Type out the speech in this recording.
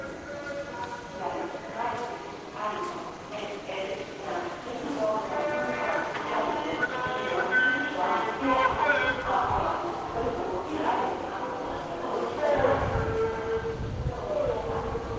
(no speech)